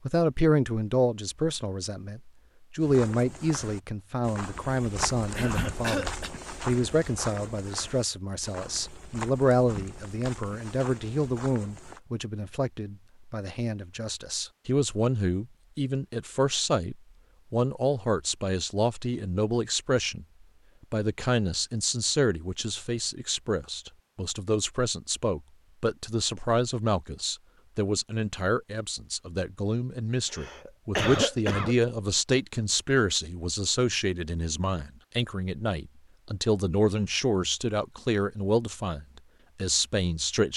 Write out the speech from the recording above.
Without appearing to indulge his personal resentment, Julian might easily confound the crime of the son and of the father, but he was reconciled by the distress of Marcellus, and the liberality of the emperor endeavored to heal the wound which had been inflicted by the hand of justice. He was one who, even at first sight, won all hearts by his lofty and noble expression, by the kindness and sincerity which his face expressed. Most of those present spoke, but to the surprise of Malchus, there was an entire absence of that gloom and mystery with which the idea of a state conspiracy was associated in his mind, anchoring at night until the northern shores stood out clear and well-defined as Spain stretched